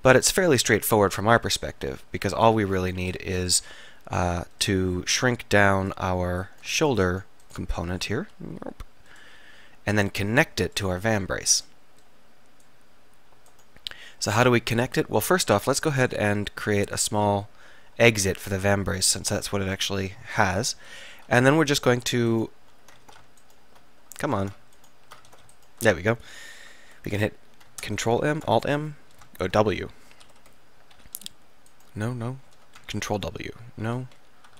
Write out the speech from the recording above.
but it's fairly straightforward from our perspective, because all we really need is to shrink down our shoulder component here, and then connect it to our vambrace. So how do we connect it? Well, first off, let's go ahead and create a small exit for the vambrace, since that's what it actually has. And then we're just going to, come on, there we go. We can hit Control M, Alt M, or W. No, Control W. No,